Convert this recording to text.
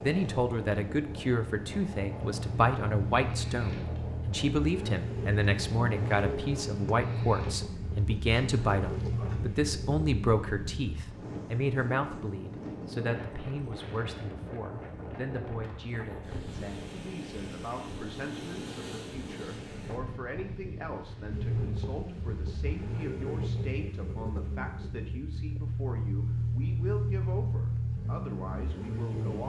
Then he told her that a good cure for toothache was to bite on a white stone, and she believed him, and the next morning got a piece of white quartz and began to bite on it. But this only broke her teeth and made her mouth bleed, so that the pain was worse than before. Then the boy jeered at her and said, "Reason about presentiments of the future, or for anything else than to consult for the safety of your state upon the facts that you see before you, we will give over. Otherwise we will go on